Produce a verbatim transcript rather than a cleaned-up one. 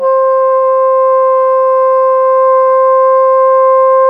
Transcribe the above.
(no speech)